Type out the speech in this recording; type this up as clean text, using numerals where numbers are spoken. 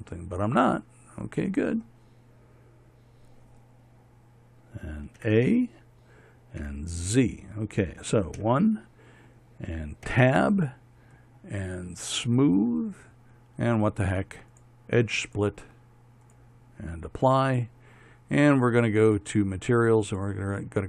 But I'm not. Okay, good. And A and Z. Okay, so 1 and tab and smooth and what the heck, edge split and apply. And we're going to go to materials and we're going to